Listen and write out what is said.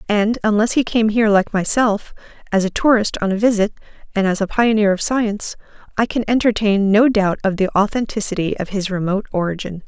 And unless he came here like myself, as a tourist on a visit, and as a pioneer of science, I can entertain no doubt of the authenticity of his remote origin.